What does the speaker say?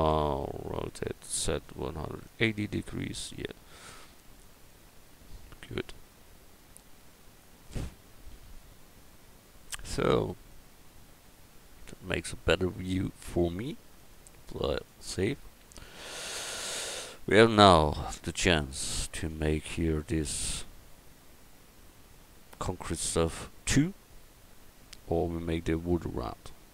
rotate, set 180 degrees. Yeah, good. So that makes a better view for me. Save. We have now the chance to make here this concrete stuff too, or we make the wood around.